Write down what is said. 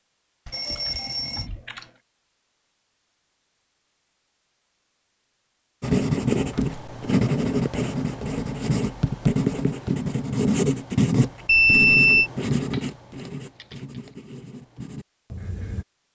(no speech)